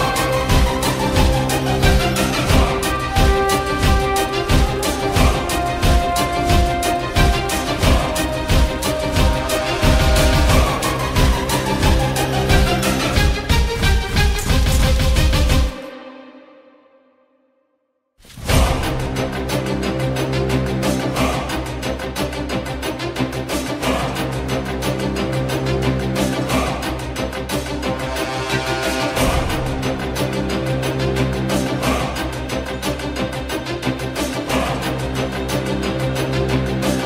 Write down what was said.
(no speech)